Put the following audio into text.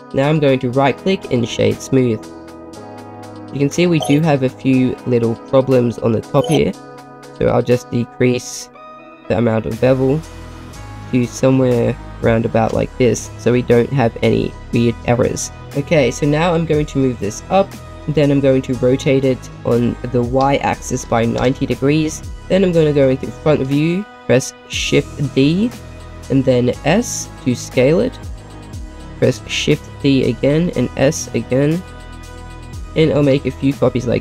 Now I'm going to right click and shade smooth. You can see we do have a few little problems on the top here, so I'll just decrease the amount of bevel to somewhere around about like this, so we don't have any weird errors. Okay, so now I'm going to move this up, then I'm going to rotate it on the Y-axis by 90 degrees, then I'm going to go into front view, press Shift D, and then S to scale it, press Shift D again, and S again, and I'll make a few copies like